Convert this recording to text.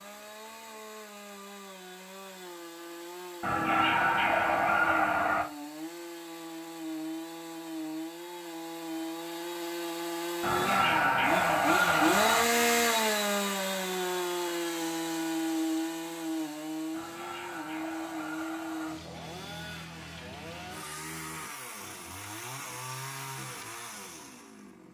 (no speech)